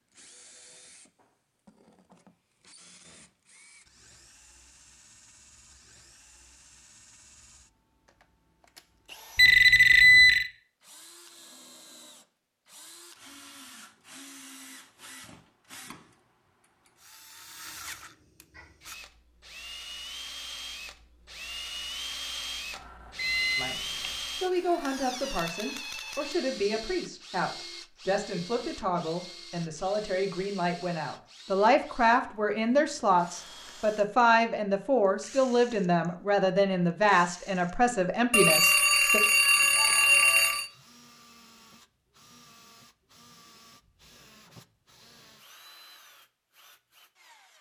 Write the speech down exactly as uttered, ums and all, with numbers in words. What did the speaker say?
So we go hunt up the parson, or should it be a priest, out. Justin flipped a toggle, and the solitary green light went out. The life craft were in their slots, but the five and the four still lived in them rather than in the vast and oppressive emptiness. That